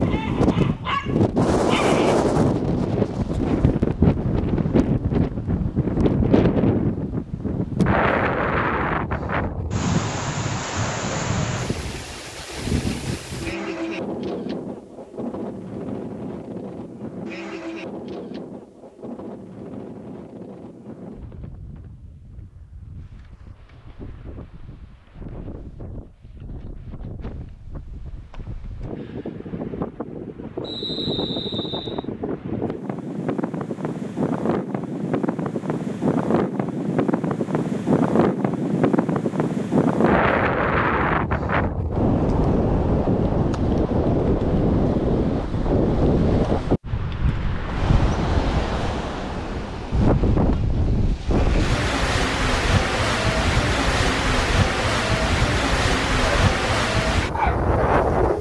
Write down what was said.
(no speech)